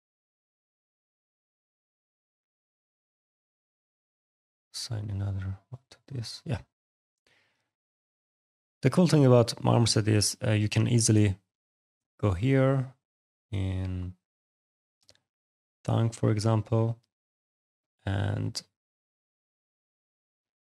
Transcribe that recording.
Assign another one to this. Yeah. The cool thing about Marmoset is you can easily go here in Thunk, for example, and